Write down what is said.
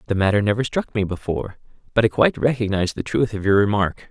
The matter never struck me before, but I quite recognize the truth of your remark.